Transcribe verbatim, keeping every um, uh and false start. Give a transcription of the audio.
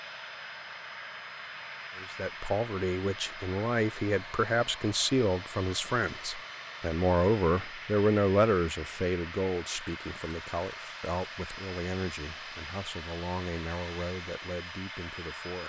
That poverty which in life he had perhaps concealed from his friends. And moreover, there were no letters of faded gold speaking from the colors, felt with early energy, and hustled along a narrow road that led deep into the forest.